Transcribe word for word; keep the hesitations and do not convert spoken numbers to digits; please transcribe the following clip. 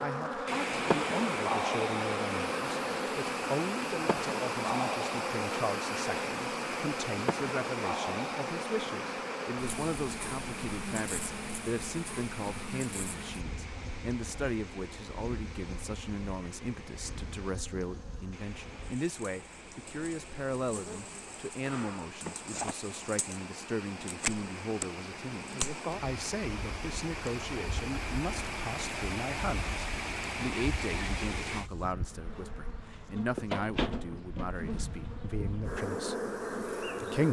I have asked the Honourable to show me your names that only the letter of His Majesty King Charles the Second contains the revelation of his wishes. It was one of those complicated fabrics that have since been called handling machines, and the study of which has already given such an enormous impetus to terrestrial invention. In this way, the curious parallelism to animal motions, which was so striking and disturbing to the human beholder, was attained. I say that this negotiation must pass through my hands. On the eighth day, he began to talk aloud instead of whispering, and nothing I would do would moderate his speed. Being the prince, the king